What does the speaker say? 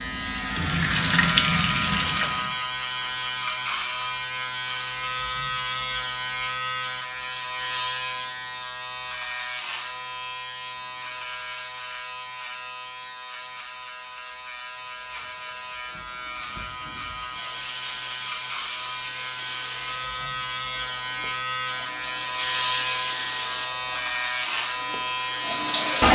(no speech)